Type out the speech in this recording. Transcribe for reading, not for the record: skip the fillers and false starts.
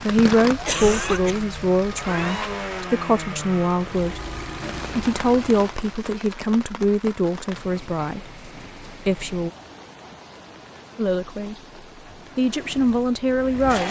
So he rode forth with all his royal train to the cottage in the wild wood, and he told the old people that he had come to woo their daughter for his bride, if she will. Soliloquy. The Egyptian involuntarily rose